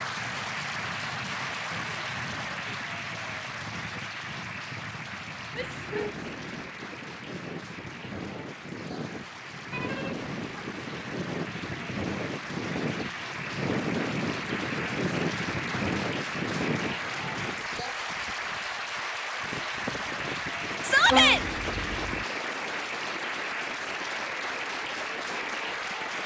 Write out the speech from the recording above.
Stop it!